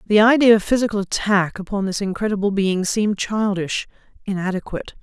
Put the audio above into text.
The idea of physical attack upon this incredible being seemed childish, inadequate.